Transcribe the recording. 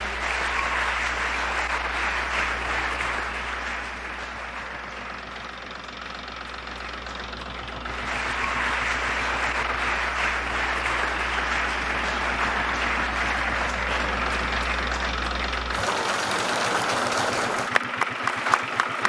(no speech)